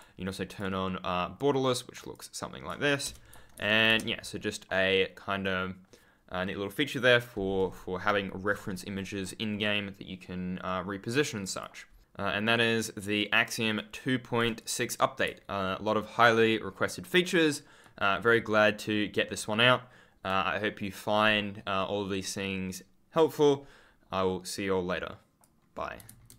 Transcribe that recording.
You can also turn on borderless, which looks something like this. And yeah, so just a kind of neat little feature there for having reference images in-game that you can reposition and such. And that is the Axiom 2.6 update. A lot of highly requested features. Very glad to get this one out. I hope you find all of these things helpful. I will see you all later. Bye.